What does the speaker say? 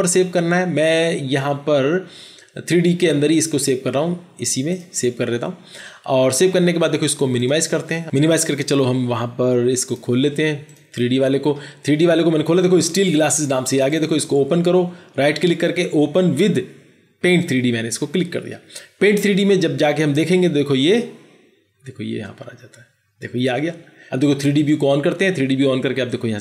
पर सेव करना है। मैं यहाँ पर 3D के अंदर ही इसको सेव कर रहा हूँ, इसी में सेव कर लेता हूँ। और सेव करने के बाद देखो इसको मिनिमाइज़ करते हैं। मिनिमाइज़ करके चलो हम वहाँ पर इसको खोल लेते हैं 3D वाले को। 3D वाले को मैंने खोला, देखो स्टील ग्लासेस नाम से आगे, देखो इसको ओपन करो, राइट क्लिक करके ओपन विद पेंट 3D मैंने इसको क्लिक कर दिया। पेंट 3D में जब जाके हम देखेंगे देखो ये यहाँ पर आ जाता है, देखो ये आ गया। अब देखो 3D व्यू को ऑन करते हैं। 3D व्यू ऑन करके आप देखो यहाँ